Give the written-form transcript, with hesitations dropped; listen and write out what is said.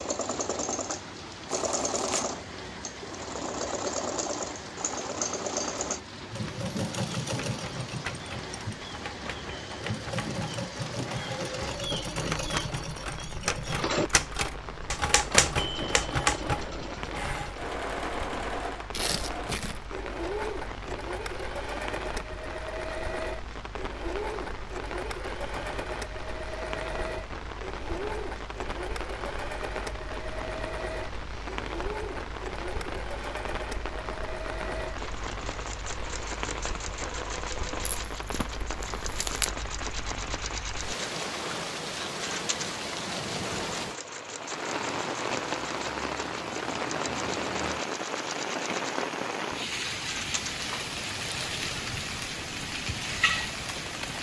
(no speech)